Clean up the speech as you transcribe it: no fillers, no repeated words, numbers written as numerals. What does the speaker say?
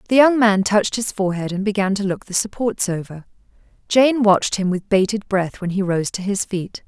The young man touched his forehead and began to look the supports over. Jane watched him with bated breath when he rose to his feet.